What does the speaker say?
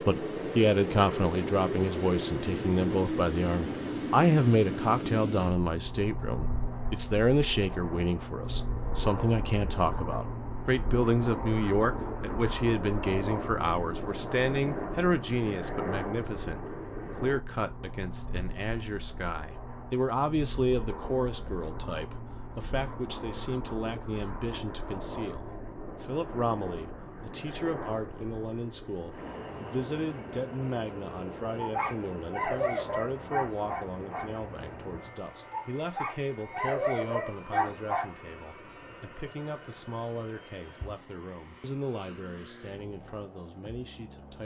But he added confidently, dropping his voice and taking them both by the arm, "I have made a cocktail down in my stateroom. It's there in the shaker waiting for us. Something I can't talk about." Great buildings of New York, at which he had been gazing for hours, were standing heterogeneous but magnificent, clear-cut against an azure sky. They were obviously of the chorus girl type, a fact which they seemed to lack the ambition to conceal. Philip Romilly, a teacher of art in the London school, visited Detton Magna on Friday afternoon and apparently started for a walk along the canal bank towards dusk. He left the cable carefully open upon the dressing table, and picking up the small leather case, left the room. He was in the library, standing in front of those many sheets of type